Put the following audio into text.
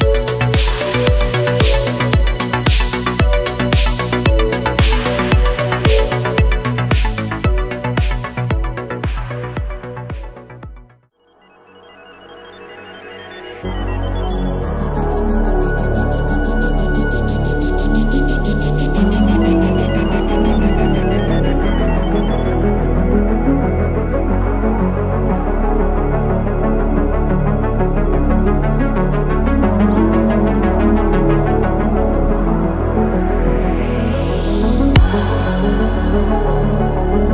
(no speech)